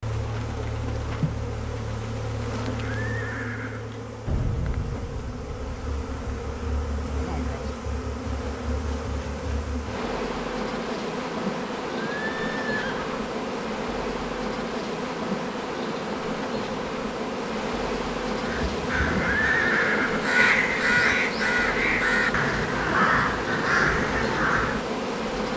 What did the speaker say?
(no speech)